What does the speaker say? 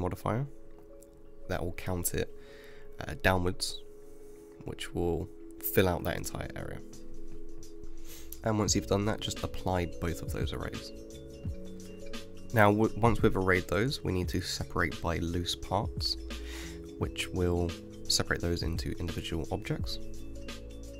modifier. That will count it downwards, which will fill out that entire area. And once you've done that, just apply both of those arrays. Now, once we've arrayed those, we need to separate by loose parts, which will separate those into individual objects.